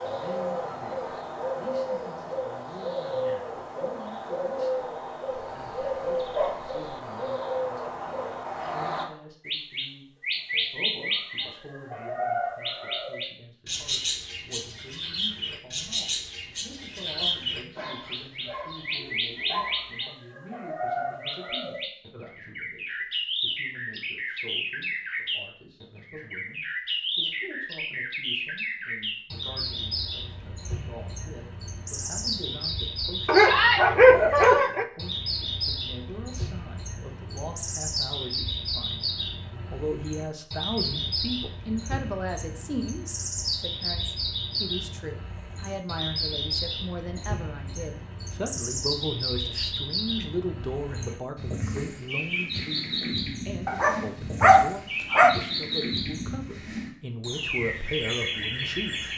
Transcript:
Beleza. Deixa eu pensar aqui, vamos imaginar. Vamos lá, lógico. Depois de uma hora que começa a falar, podcast periférico. Boa. Fica escutando, digamos depois. Hoje em periférico, tá falando mal. Nessa sua ordem, vamos seguir apresentando Human Nature. Entendi. Music, precisamos de discipline. About human nature. The human nature of soldier, of artist, of women. The spiritual connotation in regard to the intelligence of God fit, of having designed the potion never a sign of the lost pathology to find, although he has thousands of people. Incredible as it seems, said Paris, it is true. I admire her ladyship more than ever I did. Suddenly, Bobo noticed a strange little door in the bark of a great lonely tree, and, opening the door, he discovered a little cupboard, in which were a pair of wooden shoes.